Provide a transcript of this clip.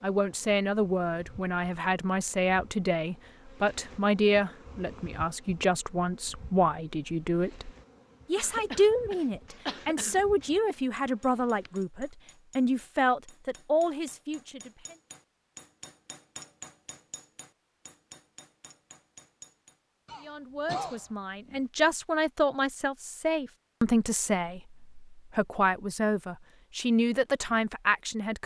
I won't say another word when I have had my say out today, but, my dear, let me ask you just once, why did you do it? Yes, I do mean it. And so would you if you had a brother like Rupert, and you felt that all his future depended... Beyond words was mine, and just when I thought myself safe, something to say. Her quiet was over. She knew that the time for action had come.